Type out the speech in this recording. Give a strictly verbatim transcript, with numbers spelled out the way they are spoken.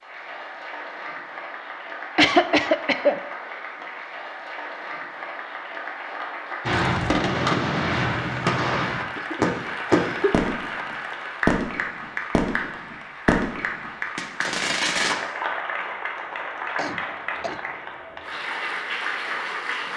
(no speech)